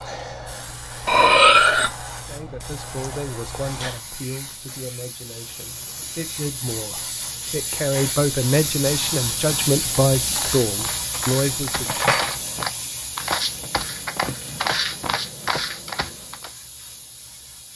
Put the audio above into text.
Saying that this building was one that appealed to the imagination. It did more. It carried both imagination and judgment by storm. Noises